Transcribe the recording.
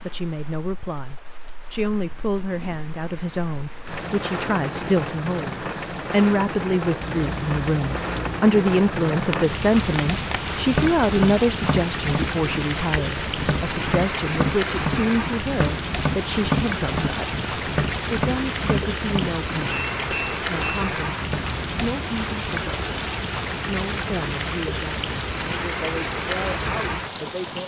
but she made no reply. She only pulled her hand out of his own, which he tried still to hold, and rapidly withdrew from the room. Under the influence of this sentiment, she threw out another suggestion before she retired, a suggestion with which it seemed to her that she should have done better. But then there could be no complaint, no compromise, no easy forgiveness, no formal readjustment. They just say they fell out, but they can't